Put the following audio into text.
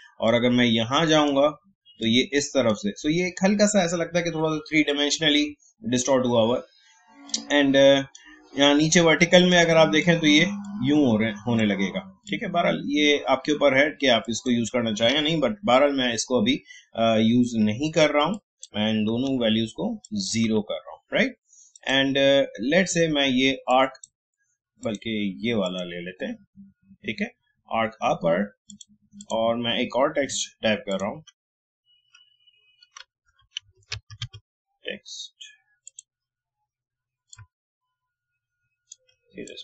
और अगर मैं यहाँ जाऊंगा तो ये इस तरफ से, सो ये हल्का सा ऐसा लगता है कि थोड़ा सा 3 डायमेंशनली डिस्टॉर्ट हुआ हुआ है। एंड यहाँ नीचे वर्टिकल में अगर आप देखें तो ये यूं होने लगेगा। ठीक है, बहरहाल ये आपके ऊपर है कि आप इसको यूज करना चाहें या नहीं, बट बहरहाल मैं इसको अभी यूज नहीं कर रहा हूँ, मैं इन दोनों वैल्यूज को 0 कर रहा हूँ, राइट। एंड लेट्स से मैं ये आर्क, बल्कि ये वाला ले लेते हैं, ठीक है, आर्क अपर, और मैं एक और टेक्स्ट टाइप कर रहा हूँ, टेक्स्ट